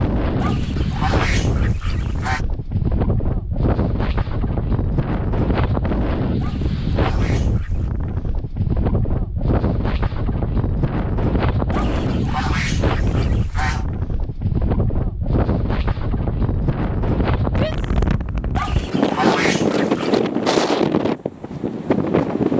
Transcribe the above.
(no speech)